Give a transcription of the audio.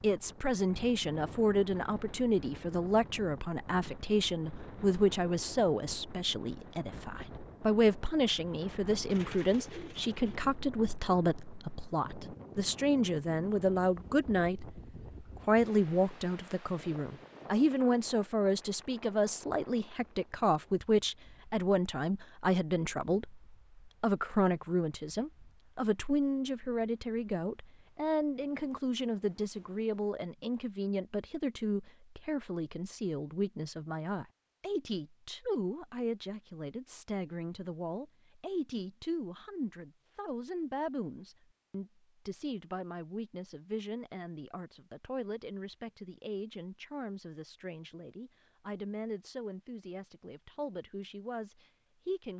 Its presentation afforded an opportunity for the lecture upon affectation with which I was so especially edified. By way of punishing me for this imprudence, she concocted with Talbot a plot. The stranger then, with a loud good night, quietly walked out of the coffee-room. I even went so far as to speak of a slightly hectic cough with which, at one time, I had been troubled, of a chronic rheumatism, of a twinge of hereditary gout, and, in conclusion, of the disagreeable and inconvenient but hitherto carefully concealed weakness of my eye. 82! I ejaculated, staggering to the wall. 82,000,000 baboons! Deceived by my weakness of vision and the arts of the toilet in respect to the age and charms of this strange lady, I demanded so enthusiastically of Talbot who she was, he concluded